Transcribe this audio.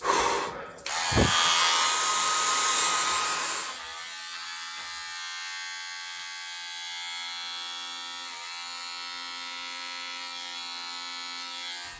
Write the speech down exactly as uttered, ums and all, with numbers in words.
(no speech)